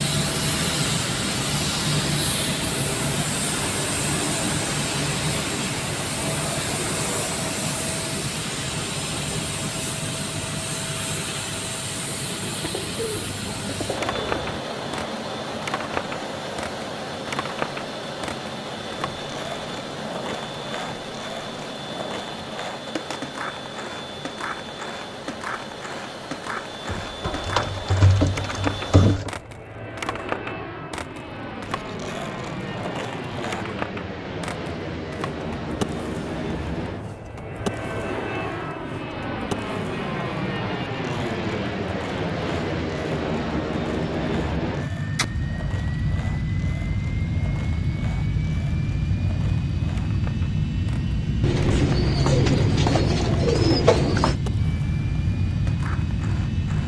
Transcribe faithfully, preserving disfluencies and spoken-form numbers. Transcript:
(no speech)